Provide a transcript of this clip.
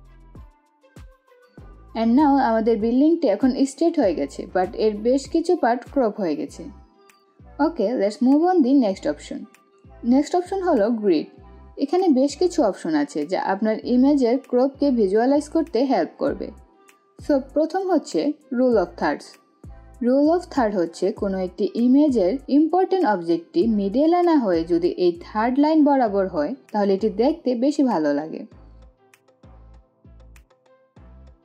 And নাও আমাদের বিল্ডিংটি এখন স্ট্রেট হয়ে গেছে, বাট এর বেশ কিছু পার্ট ক্রপ হয়ে গেছে। ওকে, let's move on the next option. Next option হলো গ্রিড। এখানে বেশ কিছু অপশন আছে যা আপনার ইমেজের ক্রপকে ভিজুয়ালাইজ করতে হেল্প করবে। সো প্রথম হচ্ছে rule of thirds. Rule of third হচ্ছে কোনো একটি ইমেজের ইম্পর্টেন্ট অবজেক্টটি মিডলে না হয়ে যদি এই থার্ড লাইন বরাবর হয় তাহলে এটি দেখতে বেশি ভালো লাগে।